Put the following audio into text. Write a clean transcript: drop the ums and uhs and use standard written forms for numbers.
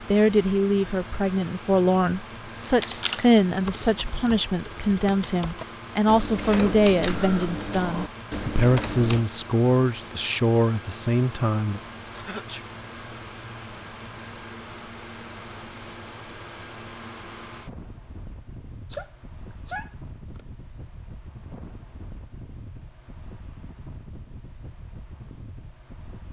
There did he leave her pregnant and forlorn. Such sin and such punishment condemns him, and also for Medea is vengeance done. The paroxysm scourged the shore at the same time.